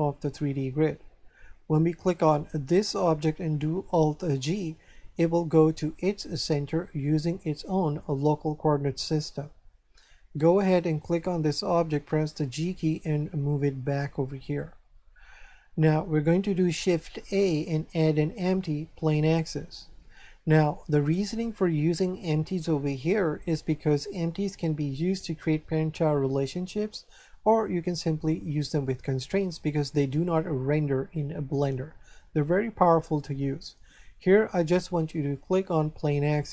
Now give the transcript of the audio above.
of the 3D grid. When we click on this object and do Alt-G, it will go to its center using its own local coordinate system. Go ahead and click on this object, press the G key and move it back over here. Now we're going to do Shift A and add an empty plane axis. Now the reasoning for using empties over here is because empties can be used to create parent-child relationships, or you can simply use them with constraints because they do not render in a Blender. They're very powerful to use. Here I just want you to click on plane axis.